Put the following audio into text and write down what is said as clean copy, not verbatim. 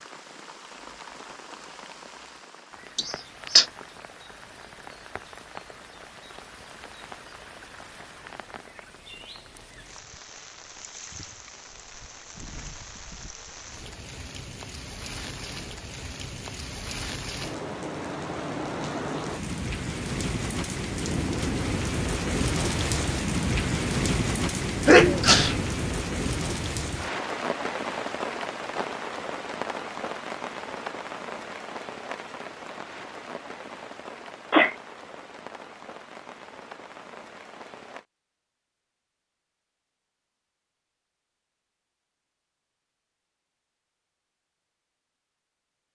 (no speech)